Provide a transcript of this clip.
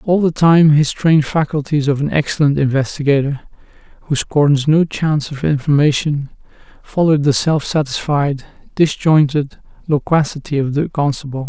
All the time his strange faculties of an excellent investigator, who scorns no chance of information, followed the self-satisfied, disjointed loquacity of the constable.